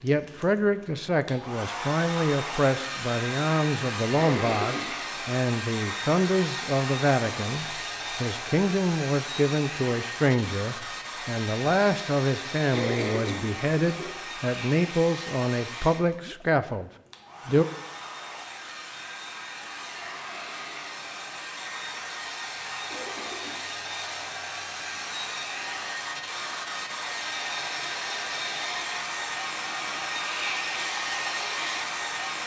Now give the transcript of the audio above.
Yet Frederick II was finally oppressed by the arms of the Lombards and the thunders of the Vatican. His kingdom was given to a stranger, and the last of his family was beheaded at Naples on a public scaffold.